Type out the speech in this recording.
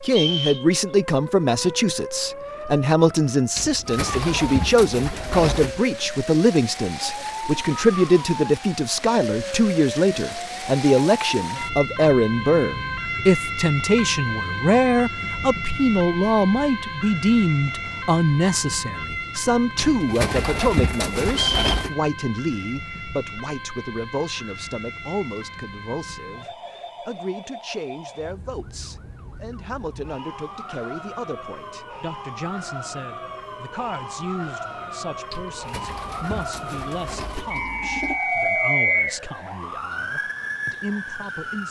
King had recently come from Massachusetts, and Hamilton's insistence that he should be chosen caused a breach with the Livingstons, which contributed to the defeat of Schuyler 2 years later, and the election of Aaron Burr. If temptation were rare, a penal law might be deemed unnecessary. Some 2 of the Potomac members, White and Lee, but White with a revulsion of stomach almost convulsive, agreed to change their votes, and Hamilton undertook to carry the other point. Dr. Johnson said, the cards used by such persons must be less polished than ours commonly are, but improper